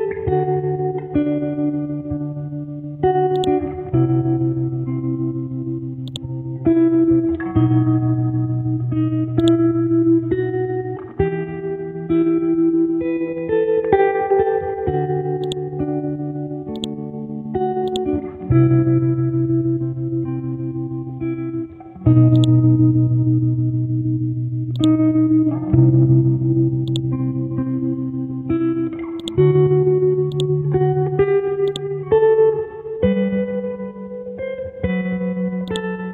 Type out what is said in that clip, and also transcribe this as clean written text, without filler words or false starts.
(no speech)